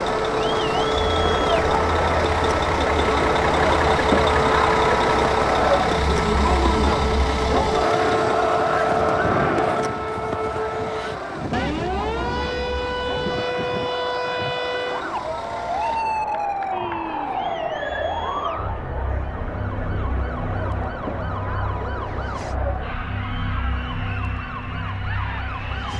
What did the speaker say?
(no speech)